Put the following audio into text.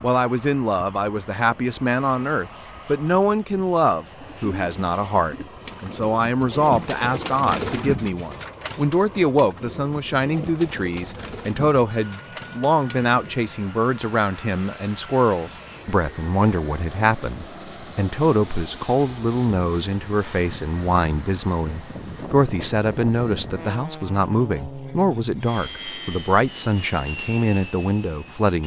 While I was in love, I was the happiest man on earth. But no one can love who has not a heart. And so I am resolved to ask Oz to give me one. When Dorothy awoke, the sun was shining through the trees, and Toto had long been out chasing birds around him and squirrels. Breath and wonder what had happened. And Toto put his cold little nose into her face and whined dismally. Dorothy sat up and noticed that the house was not moving, nor was it dark, for the bright sunshine came in at the window, flooding